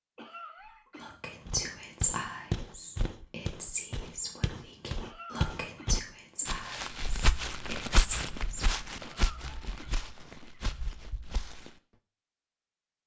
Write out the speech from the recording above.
Look into its eyes. It sees what we can look into its eyes. It sees what